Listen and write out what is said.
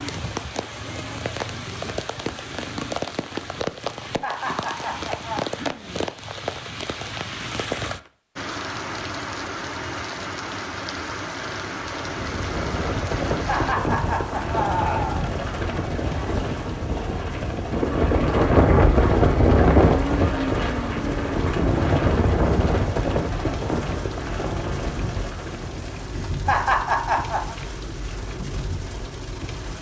(no speech)